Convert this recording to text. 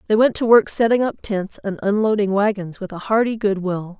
They went to work setting up tents and unloading wagons with a hearty good will.